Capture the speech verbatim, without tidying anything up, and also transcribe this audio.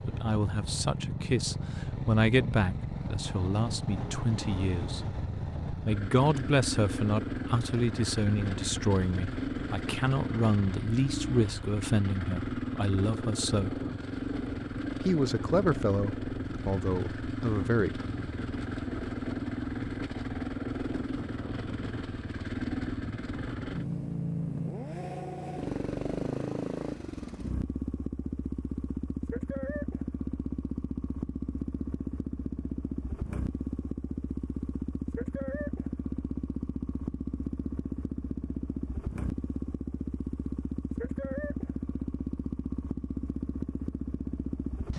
But I will have such a kiss when I get back that shall last me twenty years. May God bless her for not utterly disowning and destroying me. I cannot run the least risk of offending her. I love her so. He was a clever fellow, although of a very...